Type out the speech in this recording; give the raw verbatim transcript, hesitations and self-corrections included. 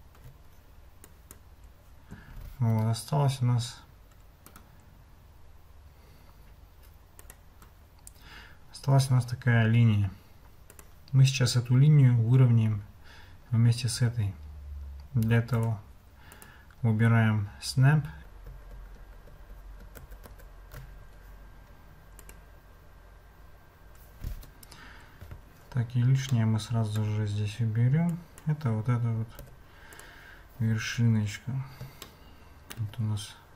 Вот, осталось у нас осталась у нас такая линия. Мы сейчас эту линию выровняем вместе с этой. Для этого выбираем Snap. Так, и лишнее мы сразу же здесь уберем. Это вот эта вот вершиночка. Вот у нас